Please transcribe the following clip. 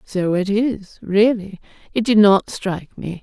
So it is, really. It did not strike me.